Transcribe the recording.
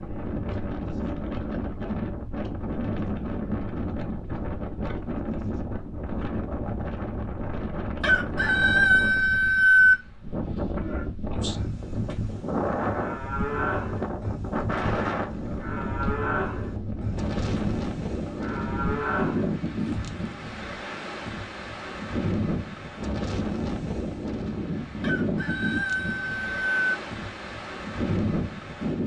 (no speech)